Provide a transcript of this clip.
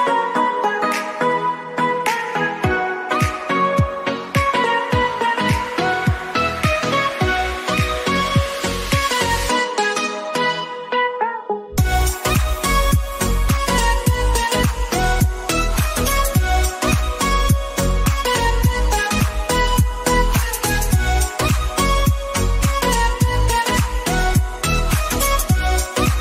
(no speech)